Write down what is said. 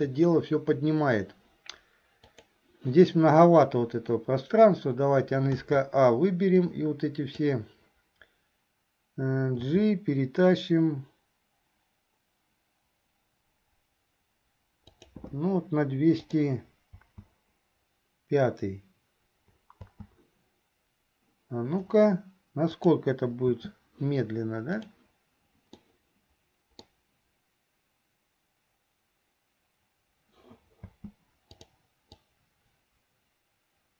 это дело все поднимает. Здесь многовато вот этого пространства. Давайте английское А выберем. И вот эти все G перетащим. Ну вот на 205. А ну-ка, насколько это будет медленно, да?